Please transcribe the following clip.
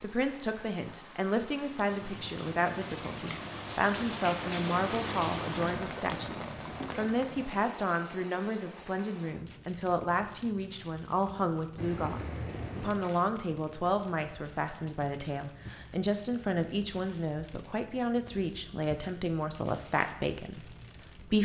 The prince took the hint, and lifting aside the picture without difficulty, found himself in a marble hall adorned with statues. From this he passed on through numbers of splendid rooms, until at last he reached one all hung with blue gauze. Upon the long table 12 mice were fastened by the tail, and just in front of each one's nose, but quite beyond its reach, lay a tempting morsel of fat bacon.